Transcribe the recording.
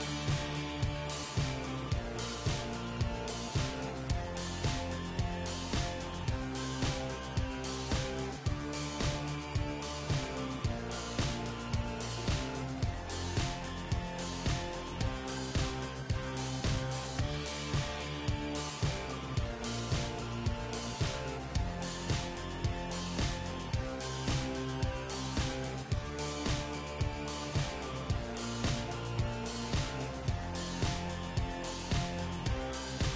(no speech)